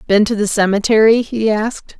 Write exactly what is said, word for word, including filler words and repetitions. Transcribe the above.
Been to the cemetery? He asked.